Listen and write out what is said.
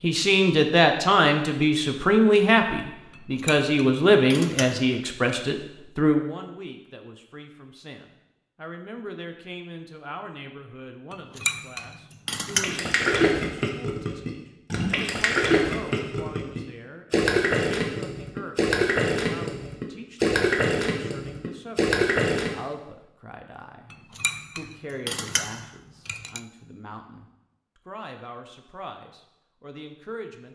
He seemed at that time to be supremely happy because he was living, as he expressed it, through 1 week that was free from sin. I remember there came into our neighborhood one of this class who was while he was there, and the earth to teach them concerning the subject. Alpa, cried I, who carrieth his ashes unto the mountain? Describe our surprise, or the encouragement